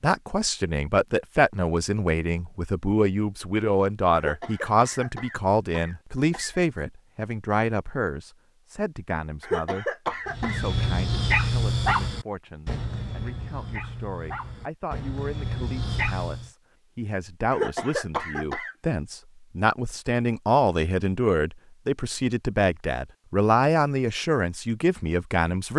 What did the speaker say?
not questioning but that Fetnah was in waiting with Abu Ayyub's widow and daughter. He caused them to be called in. Khalif's favorite, having dried up hers, said to Ghanim's mother, "Be so kind as to tell us your misfortunes and recount your story. I thought you were in the Caliph's palace. He has doubtless listened to you." Thence, notwithstanding all they had endured, they proceeded to Baghdad. "Rely on the assurance you give me of Ghanim's